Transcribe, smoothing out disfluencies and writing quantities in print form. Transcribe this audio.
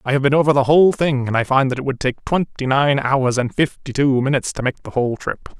I have been over the whole thing, and I find that it would take 29 hours and 52 minutes to make the whole trip.